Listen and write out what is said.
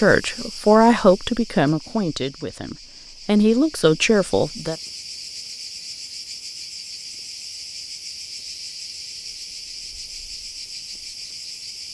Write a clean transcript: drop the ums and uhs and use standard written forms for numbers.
church, for I hope to become acquainted with him, and he looked so cheerful that